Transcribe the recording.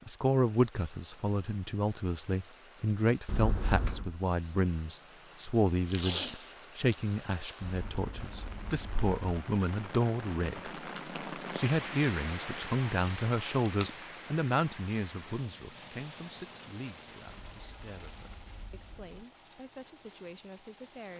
A score of woodcutters followed him tumultuously, in great felt hats with wide brims, swarthy visaged, shaking ash from their torches. This poor old woman adored red. She had earrings which hung down to her shoulders, and the mountaineers of Hunsrück came from 6 leagues round to stare at her. Explain why such a situation of his affairs